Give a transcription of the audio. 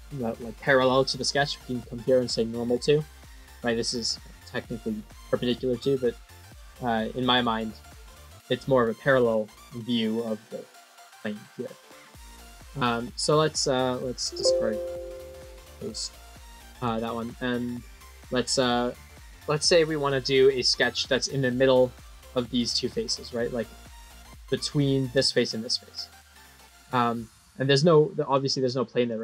like parallel to the sketch, we can come here and say normal to. Right, this is technically perpendicular to, but in my mind, it's more of a parallel view of the plane here. So let's discard those, that one, and let's say we want to do a sketch that's in the middle of these two faces, right? Like between this face and this face. And obviously there's no plane there, right?